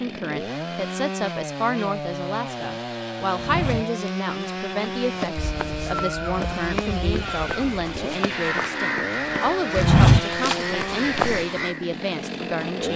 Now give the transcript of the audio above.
current that sets up as far north as Alaska, while high ranges of mountains prevent the effects of this warm current from being felt inland to any great extent, all of which helps to complicate any theory that may be advanced regarding changes